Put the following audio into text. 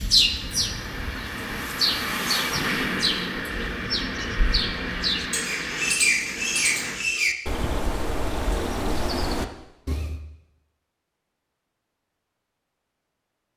(no speech)